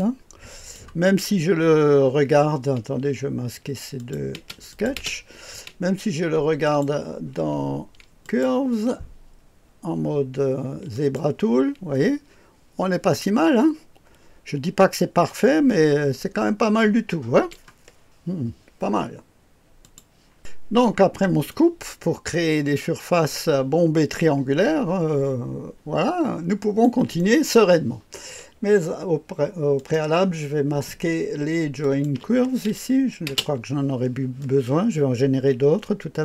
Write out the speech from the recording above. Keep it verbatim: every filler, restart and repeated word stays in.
Même si je le regarde, attendez, je vais masquer ces deux sketchs, même si je le regarde dans Curves, en mode euh, Zebra Tool, vous voyez, on n'est pas si mal, hein. Je ne dis pas que c'est parfait, mais c'est quand même pas mal du tout, hein. Hmm, pas mal. Donc après mon scoop, pour créer des surfaces bombées triangulaires, euh, voilà, nous pouvons continuer sereinement. Mais au, pré au préalable, je vais masquer les join curves ici. Je crois que j'en aurais besoin. Je vais en générer d'autres tout à l'heure.